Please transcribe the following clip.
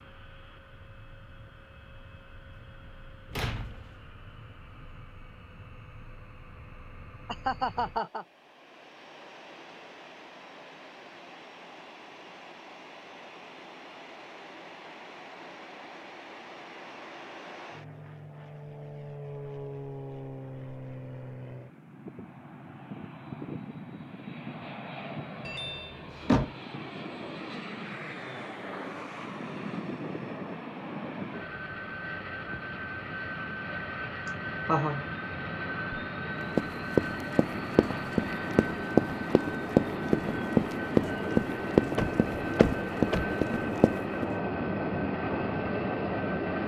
Haha.